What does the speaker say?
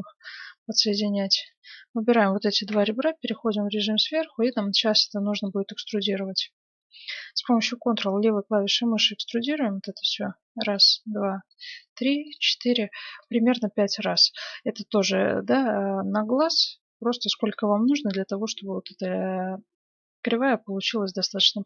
подсоединять. Выбираем вот эти два ребра, переходим в режим сверху, и нам сейчас это нужно будет экструдировать. С помощью Ctrl левой клавиши мыши экструдируем вот это все. 1, 2, 3, 4, примерно 5 раз. Это тоже, да, на глаз, просто сколько вам нужно для того, чтобы вот эта кривая получилась достаточно